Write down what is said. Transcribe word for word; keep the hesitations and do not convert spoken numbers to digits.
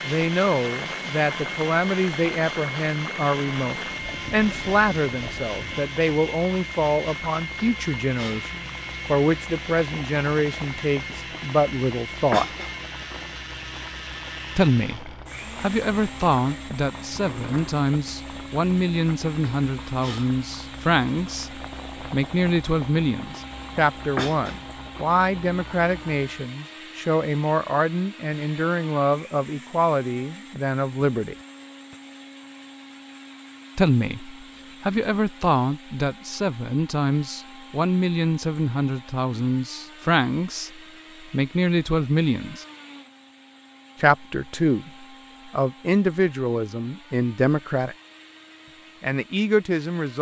They know that the calamities they apprehend are remote, and flatter themselves that they will only fall upon future generations, for which the present generation takes but little thought. Tell me, have you ever thought that seven times one million seven hundred thousand francs make nearly twelve millions? Chapter one. Why democratic nations show a more ardent and enduring love of equality than of liberty. Tell me, have you ever thought that seven times one million seven hundred thousand francs make nearly twelve millions? Chapter two. Of individualism in democratic and the egotism resulting